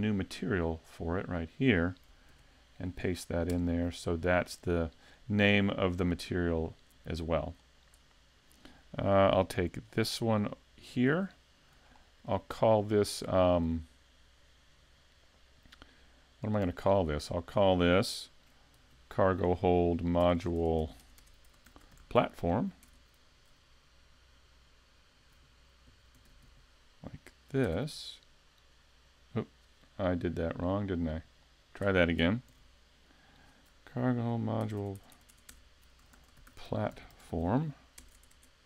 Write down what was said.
new material for it right here and paste that in there, so that's the name of the material as well. I'll take this one here. I'll call this, what am I going to call this? I'll call this Cargo Hold Module Platform. Like this. Oop, I did that wrong, didn't I? Try that again. Cargo Module Platform.